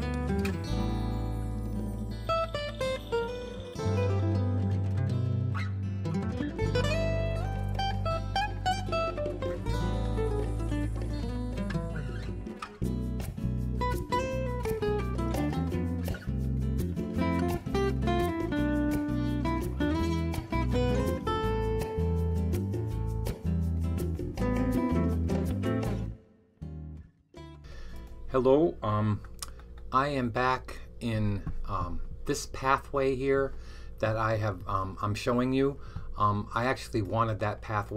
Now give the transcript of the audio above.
Hello, I am back in this pathway here that I have I'm showing you. I actually wanted that pathway